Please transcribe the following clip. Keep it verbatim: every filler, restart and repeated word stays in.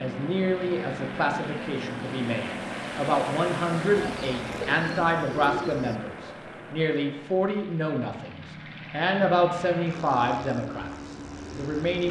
as nearly as the classification could be made. About one hundred eight anti-Nebraska members, nearly forty know-nothings, and about seventy-five Democrats. The remaining